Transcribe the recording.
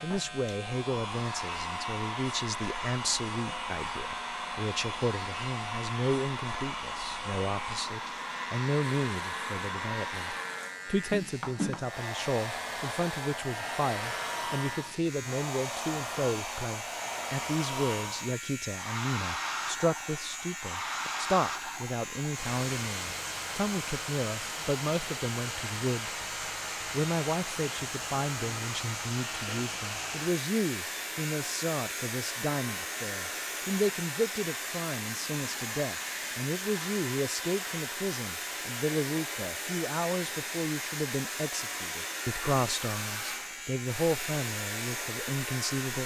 In this way, Hegel advances until he reaches the absolute idea, which, according to him, has no incompleteness, no opposite, and no need for the development. 2 tents had been set up on the shore, in front of which was a fire, and we could see that men went to and fro with play. At these words, Yaquita and Nina, struck with stupor, stopped without any power to move. Some were kept near us, but most of them went to the wood, where my wife said she could find them when she need to use them. It was you whom they sought for this diamond affair, whom they convicted of crime and sentenced to death, and it was you who escaped from the prison of Villarica a few hours before you should have been executed. With crossed arms, gave the whole family a look of inconceivable